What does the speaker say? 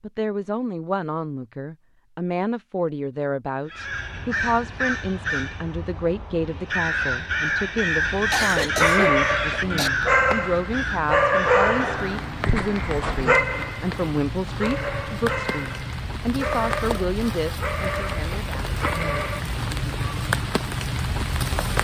But there was only one onlooker, a man of 40 or thereabouts, who paused for an instant under the great gate of the castle and took in the full charm and meaning of the scene. We drove in cabs from Harley Street to Wimpole Street, and from Wimpole Street to Brook Street, and he saw Sir William Diss and Sir Henry Bath.